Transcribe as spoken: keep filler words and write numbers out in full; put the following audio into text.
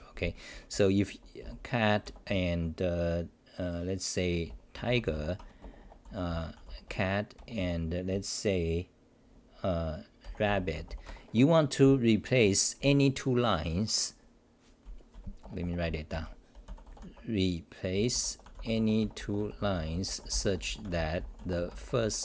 Okay, so if cat and uh, uh, let's say tiger, uh, cat and uh, let's say uh, rabbit, you want to replace any two lines. Let me write it down. Replace any two lines such that the first